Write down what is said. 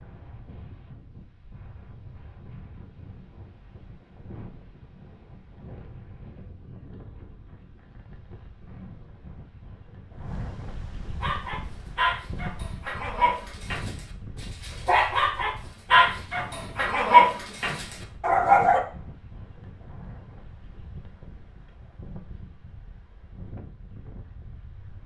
(no speech)